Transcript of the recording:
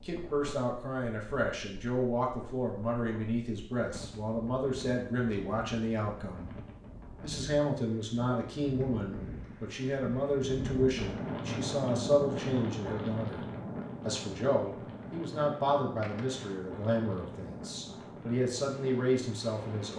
Kit burst out crying afresh, and Joe walked the floor, muttering beneath his breath, while the mother sat grimly watching the outcome. Mrs. Hamilton was not a keen woman, but she had a mother's intuition, and she saw a subtle change in her daughter. As for Joe, he was not bothered by the mystery or the glamour of things, but he had suddenly raised himself in his